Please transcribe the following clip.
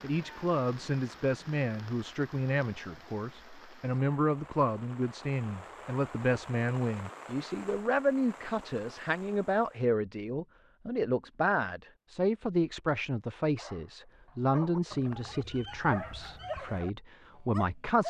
Each club sent its best man, who was strictly an amateur, of course, and a member of the club in good standing, and let the best man win. You see the revenue cutters hanging about here a deal, and it looks bad. Save for the expression of the faces, London seemed a city of tramps, afraid, where my cousin